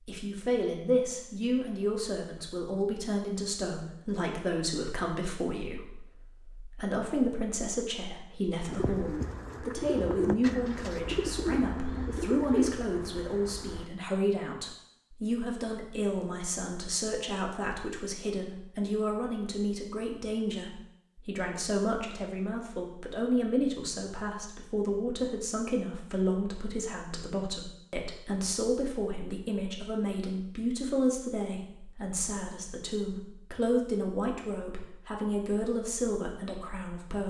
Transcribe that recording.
If you fail in this, you and your servants will all be turned into stone, like those who have come before you." And offering the princess a chair, he left the hall. The tailor, with newborn courage, sprang up, threw on his clothes with all speed, and hurried out. "You have done ill, my son, to search out that which was hidden, and you are running to meet a great danger." He drank so much at every mouthful, but only a minute or so passed before the water had sunk enough for Long to put his hand to the bottom, and saw before him the image of a maiden beautiful as the day, and sad as the tomb, clothed in a white robe, having a girdle of silver and a crown of pearls.